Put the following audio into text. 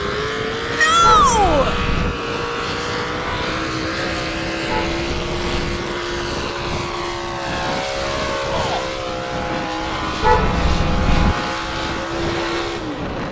No!